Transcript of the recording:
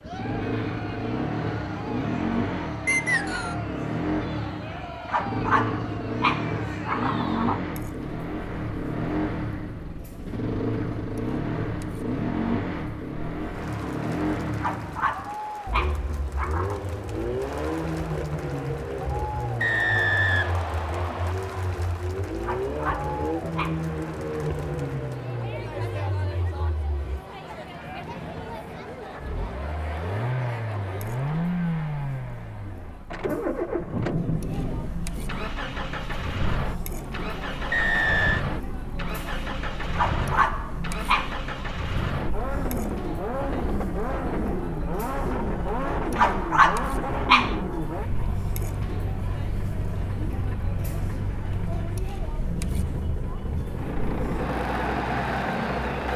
(no speech)